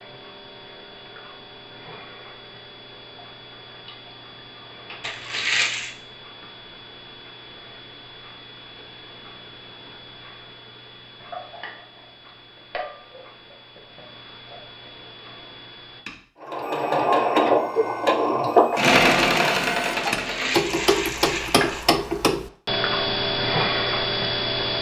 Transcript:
(no speech)